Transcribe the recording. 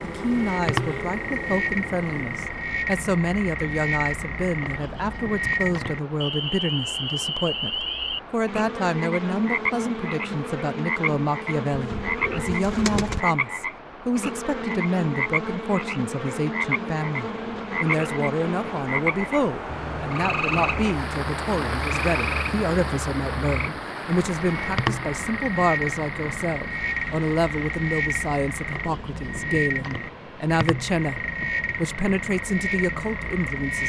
Keen eyes were bright with hope and friendliness, as so many other young eyes have been that have afterwards closed on the world in bitterness and disappointment. For at that time there were none but pleasant predictions about Niccolo Machiavelli as a young man of promise, who was expected to mend the broken fortunes of his ancient family. When there's water enough, honor will be full, and that will not be till the torrent is ready. The artificer might learn, and which has been practiced by simple barbers like yourself, on a level with the noble science of Hippocrates, Galen, and Avicenna, which penetrates into the occult influences